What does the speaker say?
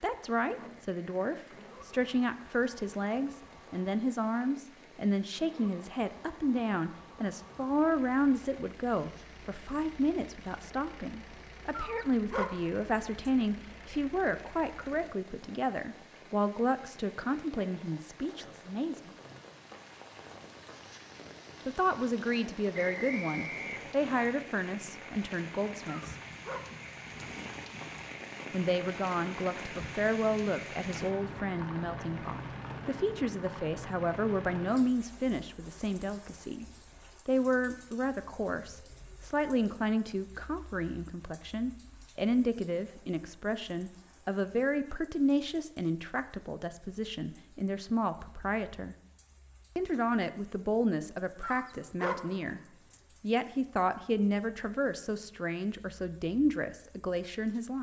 "That's right," said the dwarf, stretching out first his legs and then his arms, and then shaking his head up and down and as far round as it would go, for 5 minutes without stopping, apparently with the view of ascertaining if he were quite correctly put together, while Gluck stood contemplating him in speechless amazement. The thought was agreed to be a very good one. They hired a furnace and turned goldsmiths. When they were gone, Gluck took a farewell look at his old friend in the melting pot. The features of the face, however, were by no means finished with the same delicacy. They were rather coarse, slightly inclining to coppery in complexion, and indicative, in expression, of a very pertinacious and intractable disposition in their small proprietor. He entered on it with the boldness of a practised mountaineer, yet he thought he had never traversed so strange or so dangerous a glacier in his life.